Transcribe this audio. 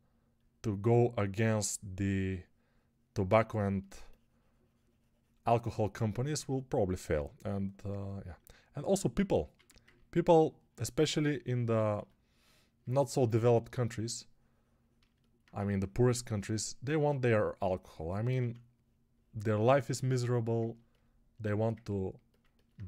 to go against the tobacco and alcohol companies will probably fail. And yeah, and also people, especially in the not so developed countries, I mean the poorest countries, they want their alcohol. I mean, their life is miserable. They want to